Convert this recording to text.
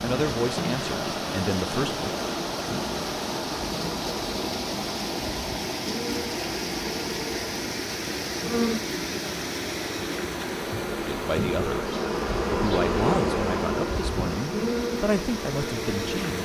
Another voice answered, and then the first voice. By the others, who I was when I got up this morning, but I think I must have been changed.